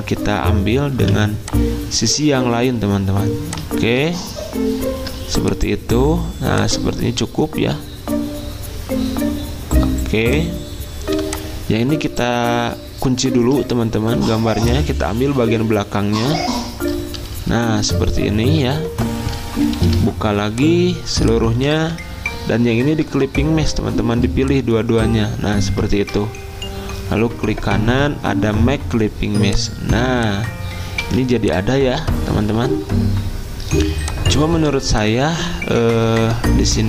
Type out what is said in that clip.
kita ambil dengan sisi yang lain teman-teman. Oke, seperti itu. Nah, seperti ini cukup ya. Oke, yang ini kita kunci dulu teman-teman gambarnya. Kita ambil bagian belakangnya. Nah, seperti ini ya. Buka lagi seluruhnya, dan yang ini di clipping mesh teman-teman, dipilih dua-duanya. Nah, seperti itu. Lalu klik kanan, ada make clipping mesh. Nah, ini jadi ada ya teman-teman. Cuma menurut saya di sini